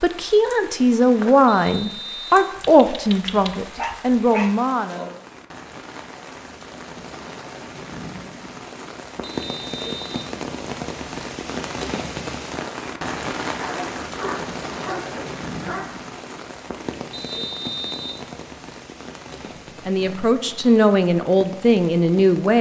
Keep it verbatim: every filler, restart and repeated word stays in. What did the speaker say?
But Chianti's a wine are often drunken, and Romano. And the approach to knowing an old thing in a new way